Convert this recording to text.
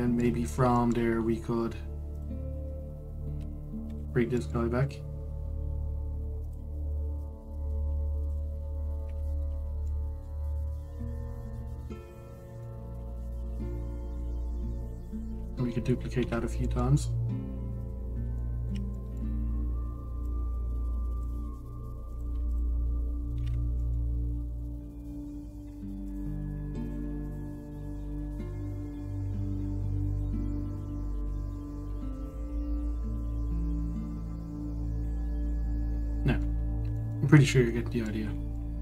And maybe from there we could bring this guy back. And we could duplicate that a few times. Pretty sure you get the idea.